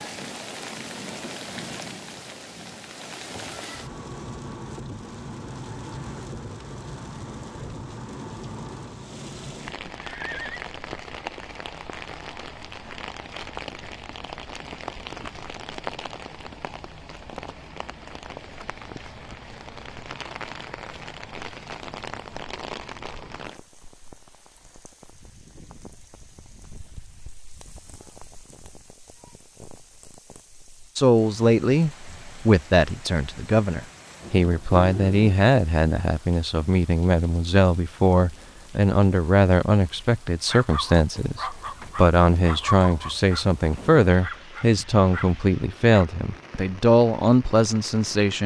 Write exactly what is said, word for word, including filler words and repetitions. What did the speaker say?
Souls lately?" With that he turned to the governor. He replied that he had had the happiness of meeting Mademoiselle before, and under rather unexpected circumstances. But on his trying to say something further, his tongue completely failed him. A dull, unpleasant sensation